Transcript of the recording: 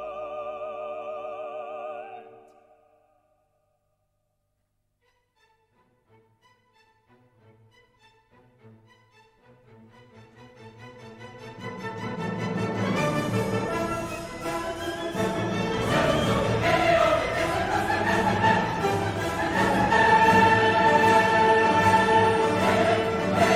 (no speech)